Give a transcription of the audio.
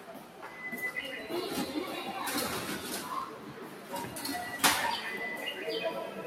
(no speech)